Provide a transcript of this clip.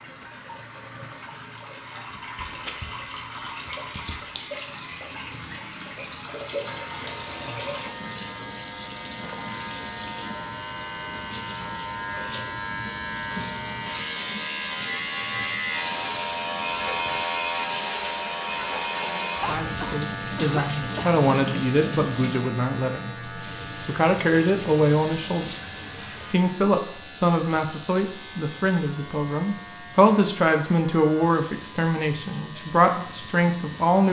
Kind of wanted to eat it, but Guja would not let him. Sukara carried it away on his shoulder. King Philip, son of Massasoit, the friend of the pilgrims, called his tribesmen to a war of extermination, which brought the strength of all